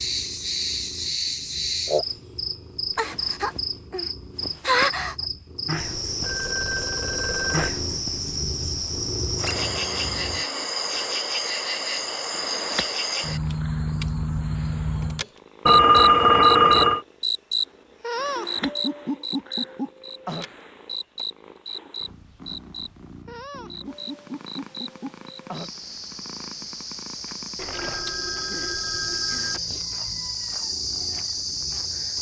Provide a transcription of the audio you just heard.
(no speech)